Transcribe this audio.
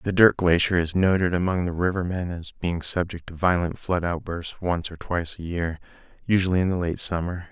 The Dirt Glacier is noted among the rivermen as being subject to violent flood outbursts once or twice a year, usually in the late summer.